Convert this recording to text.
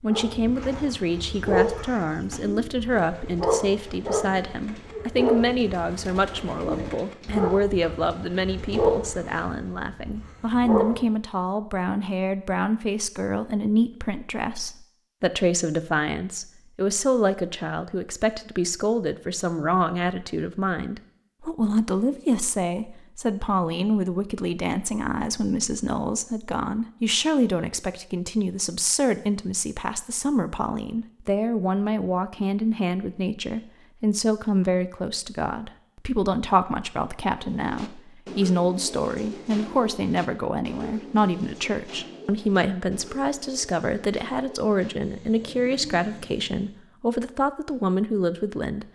When she came within his reach, he grasped her arms and lifted her up into safety beside him. "I think many dogs are much more lovable and worthy of love than many people," said Alan, laughing. Behind them came a tall, brown-haired, brown-faced girl in a neat print dress. That trace of defiance. It was so like a child who expected to be scolded for some wrong attitude of mind. "What will Aunt Olivia say?" said Pauline with wickedly dancing eyes when Mrs. Knowles had gone. "You surely don't expect to continue this absurd intimacy past the summer, Pauline." There one might walk hand in hand with nature, and so come very close to God. People don't talk much about the captain now. He's an old story, and of course they never go anywhere, not even to church. He might have been surprised to discover that it had its origin in a curious gratification over the thought that the woman who lived with Lind